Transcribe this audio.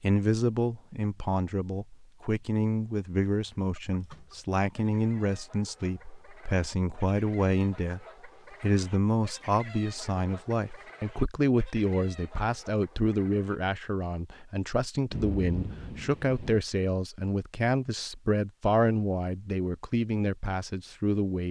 invisible, imponderable, quickening with vigorous motion, slackening in rest and sleep, passing quite away in death. It is the most obvious sign of life. And quickly with the oars they passed out through the river Acheron, and trusting to the wind, shook out their sails, and with canvas spread far and wide, they were cleaving their passage through the waves.